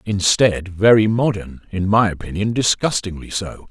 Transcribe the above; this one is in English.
Instead, very modern, in my opinion disgustingly so.